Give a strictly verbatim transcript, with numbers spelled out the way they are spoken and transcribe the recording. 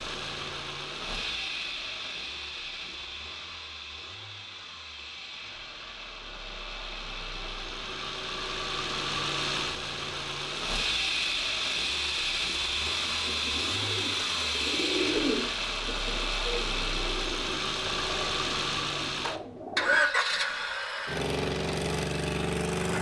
(no speech)